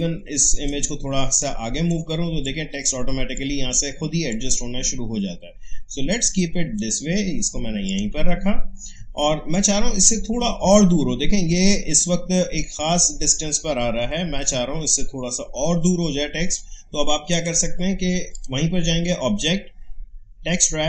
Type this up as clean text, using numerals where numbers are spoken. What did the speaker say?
इस इमेज को थोड़ा सा आगे मूव करूं तो देखें टेक्स्ट ऑटोमेटिकली यहाँ से खुद ही एडजस्ट होना शुरू हो जाता है। So let's keep it this way. इसको मैंने यहीं पर रखा और मैं चाह रहा हूँ इससे थोड़ा और दूर हो। देखें ये इस वक्त एक खास डिस्टेंस पर आ रहा है, मैं चाह रहा हूँ इससे थोड़ा सा और दूर हो जाए टेक्स्ट। तो अब आप क्या कर सकते हैं कि वहीं पर जाएंगे ऑब्जेक्ट टेक्स्ट रैप